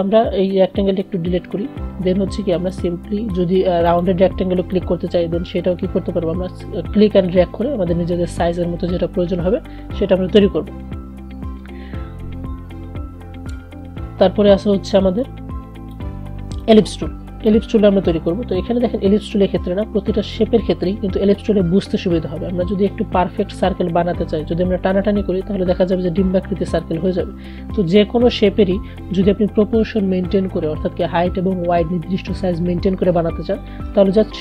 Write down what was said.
আমরা এই রেক্ট্যাঙ্গেলটা একটু ডিলিট করি, দেন হচ্ছে কি আমরা সিম্পলি যদি রাউন্ডেড রেক্ট্যাঙ্গেলও ক্লিক করতে চাই দেন সেটাও কি করতে পারবো, আমরা ক্লিক অ্যান্ড ড্র্যাগ করে আমাদের নিজেদের সাইজের মতো যেটা প্রয়োজন হবে সেটা আমরা তৈরি করব। তারপরে আসা হচ্ছে আমাদের এলিপস টুল। এলিপস টুল আমরা তৈরি করব। তো এখানে দেখেন এলিপস টুলের ক্ষেত্রে না, প্রতিটা শেপের ক্ষেত্রেই কিন্তু এলিপস টুলে বুঝতে সুবিধা হবে। আমরা যদি একটু পারফেক্ট সার্কেল বানাতে চাই, যদি আমরা টানাটানি করি তাহলে দেখা যাবে যে ডিম্বাকৃতি সার্কেল হয়ে যাবে। তো যে কোনো শেপেরই যদি আপনি প্রপোর্শন মেনটেন করে, অর্থাৎ কি হাইট এবং ওয়াইড নির্দিষ্ট সাইজ মেনটেন করে বানাতে চান, তাহলে জাস্ট